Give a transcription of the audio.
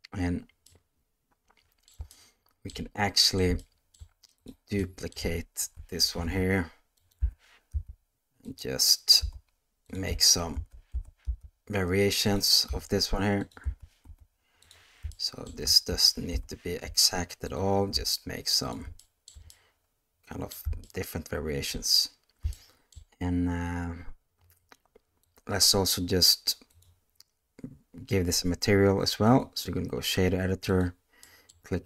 and we can actually duplicate this one here and just make some variations of this one here. So this doesn't need to be exact at all, just make some kind of different variations. And let's also just give this a material as well. So you can go shader editor, click